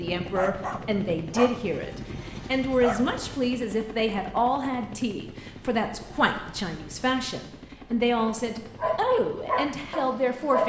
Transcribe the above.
the emperor, and they did hear it, and were as much pleased as if they had all had tea, for that's quite the Chinese fashion. And they all said, "Oh," and held their forefingers